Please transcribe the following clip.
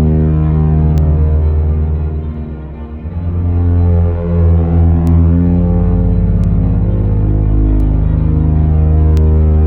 (no speech)